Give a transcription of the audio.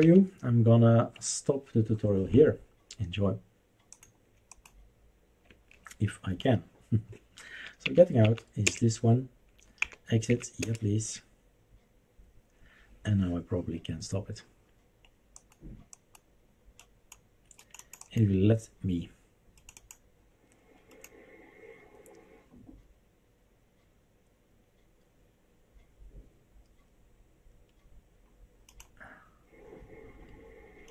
I'm gonna stop the tutorial here. Enjoy, if I can. So getting out is this one. Exit, yeah please. And now I probably can stop it. It will let me.